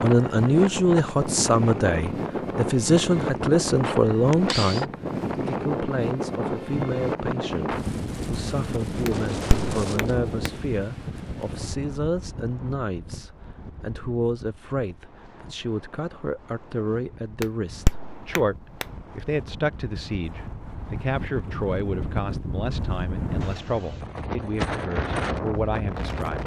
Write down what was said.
On an unusually hot summer day, the physician had listened for a long time to the complaints of a female patient who suffered vehemently from a nervous fear of scissors and knives, and who was afraid that she would cut her artery at the wrist. Short, if they had stuck to the siege, the capture of Troy would have cost them less time and less trouble. Did we have occurs were what I have described.